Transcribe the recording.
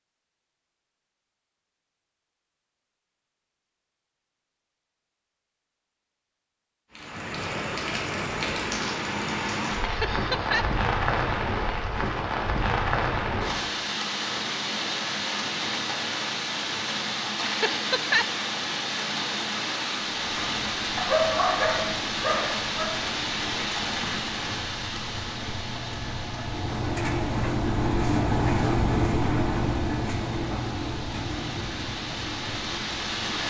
(no speech)